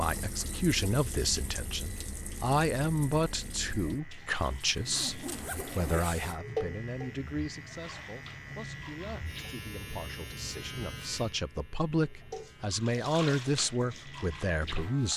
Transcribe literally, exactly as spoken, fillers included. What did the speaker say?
my execution of this intention. I am but too conscious. Whether I have been in any degree successful must be left to the impartial decision of such of the public as may honor this work with their perusal.